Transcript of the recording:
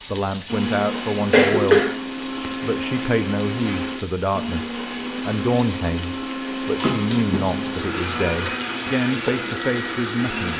The lamp went out for want of oil, but she paid no heed to the darkness. And dawn came, but she knew not that it was day. Again face to face with nothing,